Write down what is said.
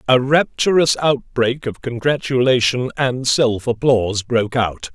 A rapturous outbreak of congratulation and self-applause broke out.